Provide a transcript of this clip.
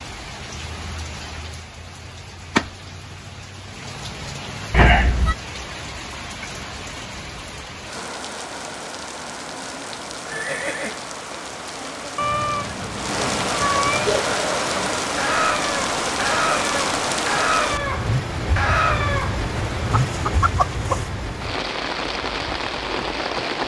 (no speech)